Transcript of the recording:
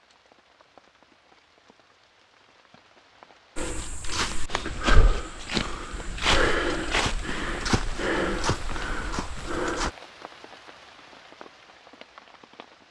(no speech)